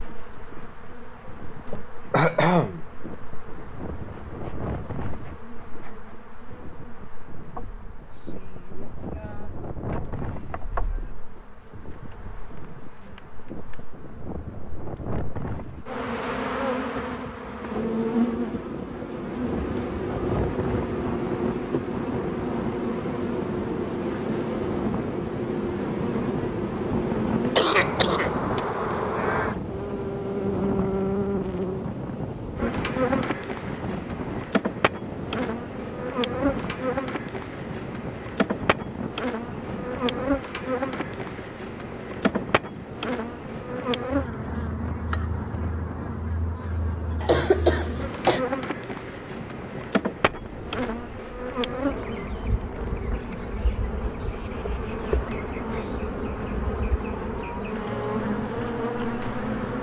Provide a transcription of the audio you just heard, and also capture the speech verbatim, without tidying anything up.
see what we got.